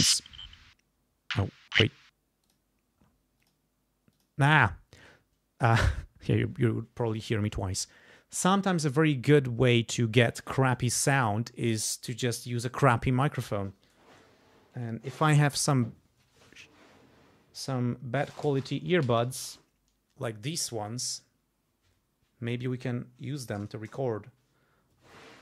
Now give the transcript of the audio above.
Oh, wait. Yeah, you would probably hear me twice. Sometimes a very good way to get crappy sound is to just use a crappy microphone. And if I have some bad quality earbuds, like these ones, maybe we can use them to record.